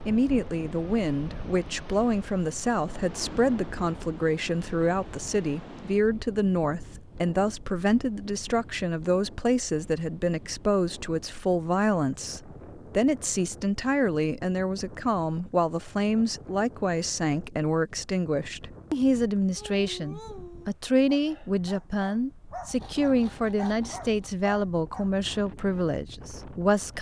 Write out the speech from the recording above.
Immediately the wind, which, blowing from the south, had spread the conflagration throughout the city, veered to the north, and thus prevented the destruction of those places that had been exposed to its full violence. Then it ceased entirely, and there was a calm, while the flames likewise sank and were extinguished. His administration, a treaty with Japan, securing for the United States valuable commercial privileges, was